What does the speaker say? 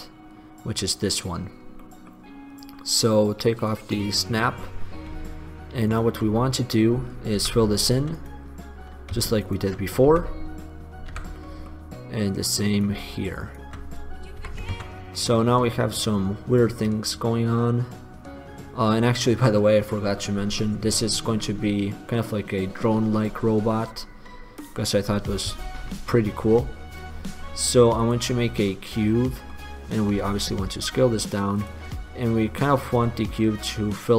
which is this one. So take off the snap, and now what we want to do is fill this in just like we did before, and the same here. So now we have some weird things going on. And actually, by the way, I forgot to mention, this is going to be kind of like a drone-like robot, because I thought it was pretty cool. So I want to make a cube, and we obviously want to scale this down, and we kind of want the cube to fill